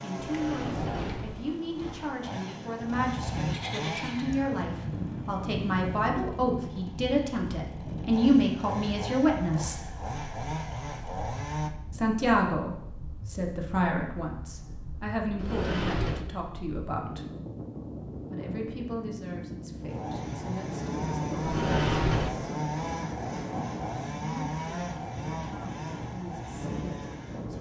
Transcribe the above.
In 2 months, if you need to charge him before the magistrates with attempting your life, I'll take my Bible oath he did attempt it, and you may call me as your witness. Santiago, said the friar at once, I have an important matter to talk to you about. But every people deserves its fate, so let's do this.